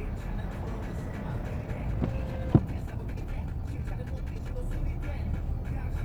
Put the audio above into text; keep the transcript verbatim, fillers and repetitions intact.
(no speech)